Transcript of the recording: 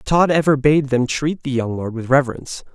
Todd ever bade them treat the young lord with reverence.